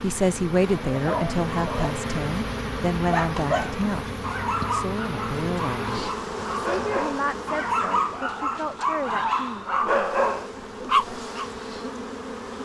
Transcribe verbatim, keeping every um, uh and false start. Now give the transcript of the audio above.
He says he waited there until half past ten, then went on back to town. So Susan had not said so, because she felt sure that he